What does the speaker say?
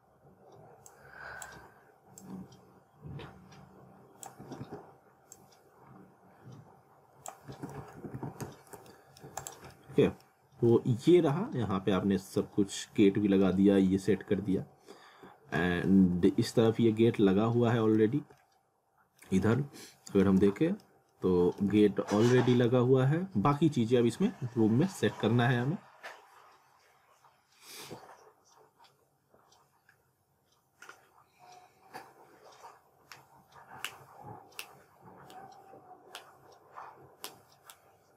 ठीक है, तो ये रहा, यहाँ पे आपने सब कुछ गेट भी लगा दिया, ये सेट कर दिया एंड इस तरफ ये गेट लगा हुआ है ऑलरेडी। इधर अगर हम देखें तो गेट ऑलरेडी लगा हुआ है, बाकी चीजें अब इसमें रूम में सेट करना है हमें।